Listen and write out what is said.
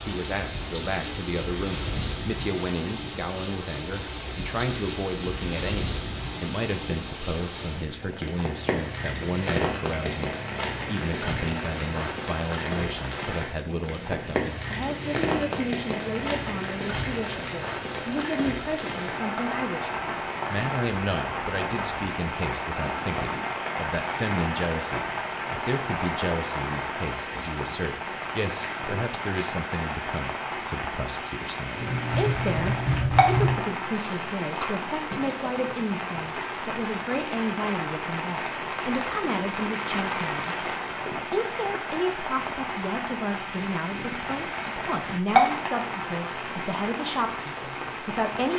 He was asked to go back to the other room. Mitya went in, scowling with anger and trying to avoid looking at anyone. It might have been supposed from his Herculean strength that one night of carousing, even accompanied by the most violent emotions, could have had little effect on him. I have given you a condition of Lady of Honor which you wished for. You will give me presently something I wish for. Mad I am not, but I did speak in haste without thinking. Of that feminine jealousy. If there could be jealousy in this case, as you assert, yes, perhaps there is something of the kind, said the prosecutor, smiling. Is there? What does the good creature's will to affect to make light of anything that was a great anxiety with them all, and to come at it in this chance manner? Is there any prospect yet of our getting out of this place? To put a noun substantive at the head of the shopkeeper, without any